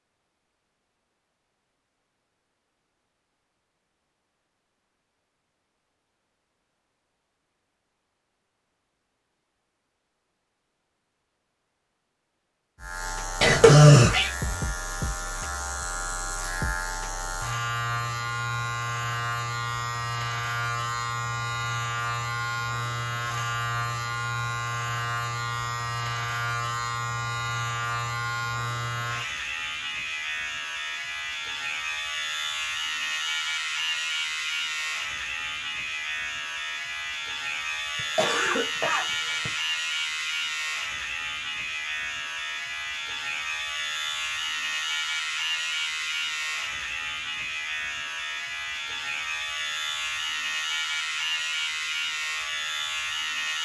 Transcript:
(no speech)